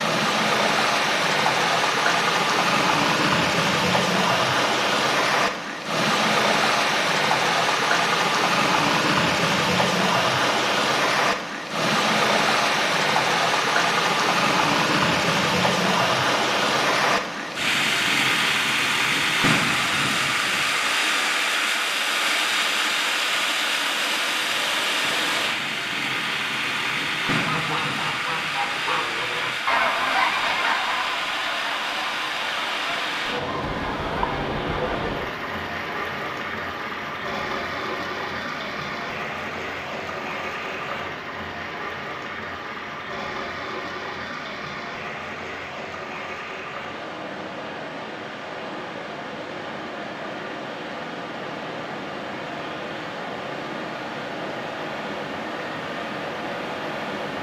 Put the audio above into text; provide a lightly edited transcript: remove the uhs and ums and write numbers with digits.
(no speech)